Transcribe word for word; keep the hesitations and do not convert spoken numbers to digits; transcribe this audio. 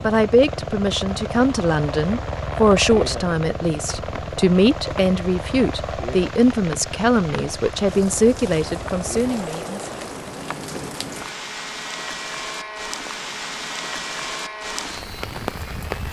but I begged permission to come to London, for a short time at least, to meet and refute the infamous calumnies which had been circulated concerning me.